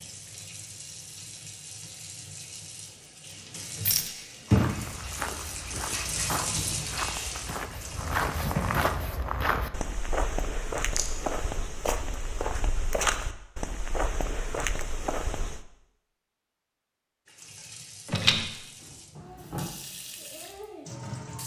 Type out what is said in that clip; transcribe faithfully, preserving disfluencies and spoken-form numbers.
(no speech)